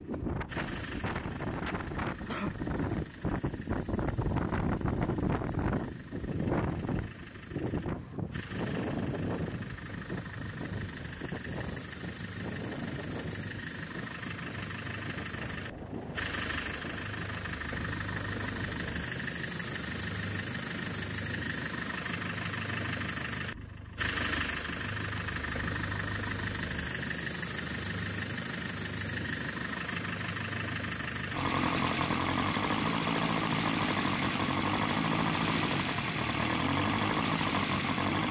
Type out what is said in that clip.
(no speech)